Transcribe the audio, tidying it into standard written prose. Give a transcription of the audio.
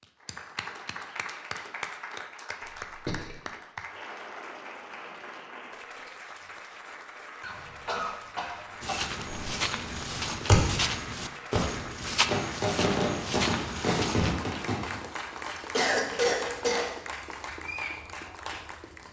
(no speech)